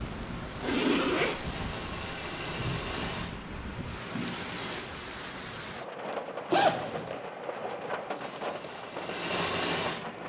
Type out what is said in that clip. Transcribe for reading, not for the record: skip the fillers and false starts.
(no speech)